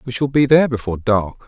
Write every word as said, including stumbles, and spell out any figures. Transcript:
We shall be there before dark.